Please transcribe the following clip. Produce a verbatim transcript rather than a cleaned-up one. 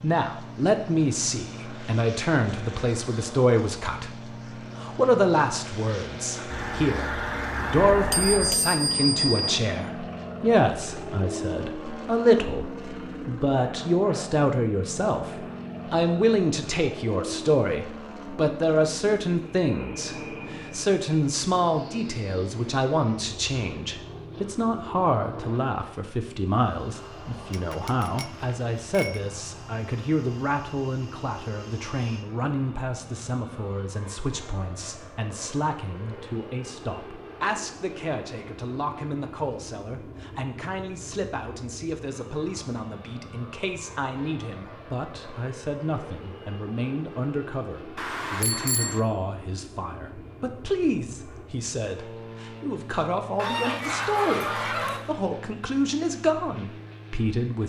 Now, let me see. And I turned to the place where the story was cut. What are the last words? Here. Dorothy sank into a chair. Yes, I said. A little. But you're stouter yourself. I'm willing to take your story. But there are certain things, certain small details which I want to change. It's not hard to laugh for fifty miles, if you know how. As I said this, I could hear the rattle and clatter of the train running past the semaphores and switch points and slacking to a stop. Ask the caretaker to lock him in the coal cellar and kindly slip out and see if there's a policeman on the beat in case I need him. But I said nothing and remained undercover, waiting to draw his fire. But please, he said, you have cut off all the end of the story. The whole conclusion is gone. Repeated with